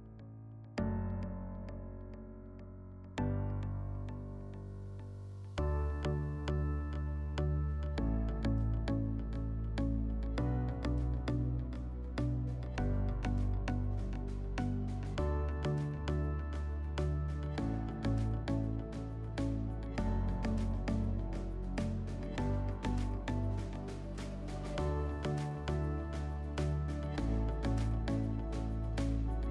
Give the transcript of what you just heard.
(no speech)